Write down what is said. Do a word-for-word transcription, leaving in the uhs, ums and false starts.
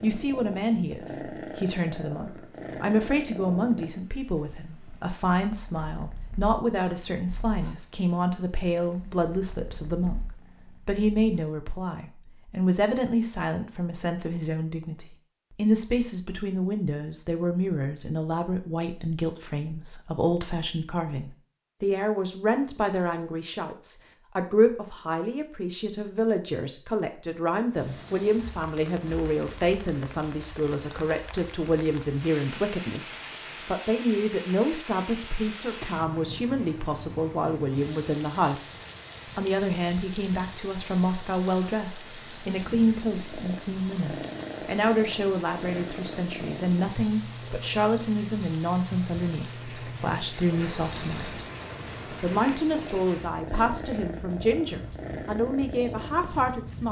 You see what a man he is." He turned to the monk. "I'm afraid to go among decent people with him." A fine smile, not without a certain slyness, came on to the pale, bloodless lips of the monk; but he made no reply, and was evidently silent from a sense of his own dignity. In the spaces between the windows there were mirrors in elaborate white and gilt frames, of old fashioned carving. The air was rent by their angry shouts. A group of highly appreciative villagers collected round them. William's family had no real faith in the Sunday school as a corrective to William's inherent wickedness, but they knew that no Sabbath peace or calm was humanly possible while William was in the house. On the other hand, he came back to us from Moscow well dressed, in a clean coat and clean linen, an outer show elaborated through centuries, and nothing but charlatanism and nonsense underneath, flashed through Miusov's mind. The mountainous bull's eye passed to him from Ginger, and only gave a half-hearted smile